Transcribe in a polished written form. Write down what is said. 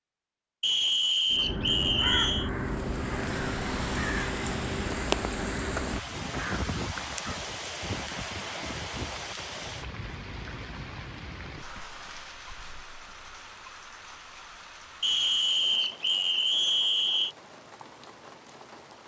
(no speech)